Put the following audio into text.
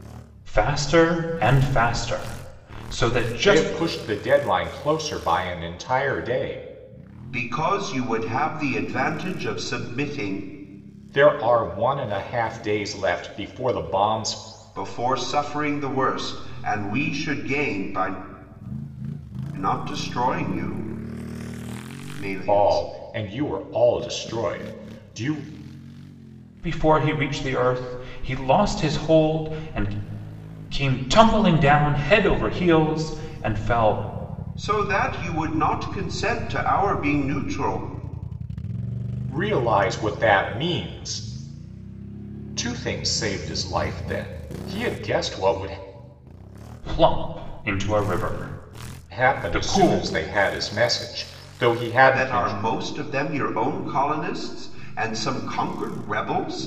Faster and faster, so that just... They pushed the deadline closer by an entire day. Because you would have the advantage of submitting. There are 1.5 days left before the bombs... Before suffering the worst, and we should gain by not destroying you. Melius. All, and you were all destroyed. Do you... Before he reached the earth, he lost his hold and came tumbling down head over heels and fell. So that you would not consent to our being neutral. Realize what that means. 2 things saved his life then. He had guessed what would plump into a river. Happened as soon as they had his message, though he hadn't... That are most of them your own colonists, and some conquered rebels?